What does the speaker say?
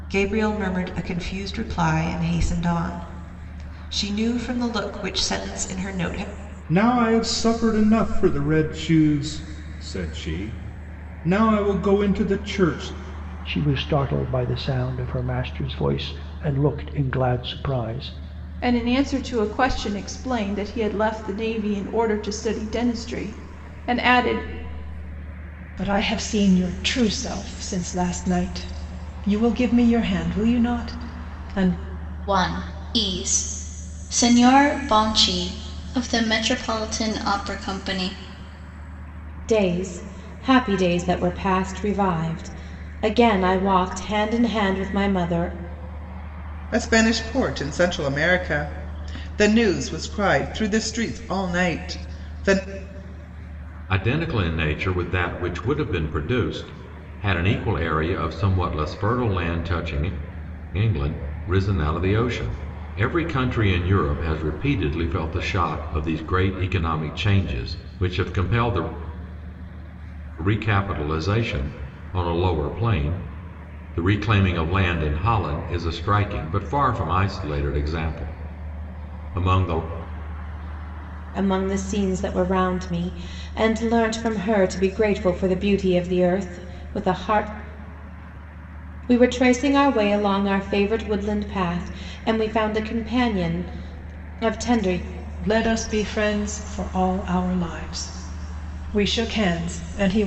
Gabriel murmured a confused reply and hastened on. She knew from the look which sentence in her note had... "Now I have suffered enough for the red shoes," said she. "Now I will go into the church." She was startled by the sound of her master's voice and looked in glad surprise. And in answer to a question explained that he had left the Navy in order to study dentistry, and added, "But I have seen your true self since last night. You will give me your hand, will you not? And 1. Ease. Senor Bonci of the Metropolitan Opera Company." Days, happy days that were past, revived. Again I walked hand in hand with my mother. A Spanish port in Central America. The news was cried through the streets all night. Identical in nature with that which would have been produced, had an equal area of somewhat less fertile land touching England, risen out of the ocean. Every country in Europe has repeatedly felt the shock of these great economic changes, which have compelled the recapitalization on a lower plane. The reclaiming of land in Holland is a striking but far from isolated example. Among the scenes that were round me, and learnt from her to be grateful for the beauty of the earth, with a heart. We were tracing our way along our favorite woodland path, and we found a companion of tender. "Let us be friends for all our lives." We shook hands, and he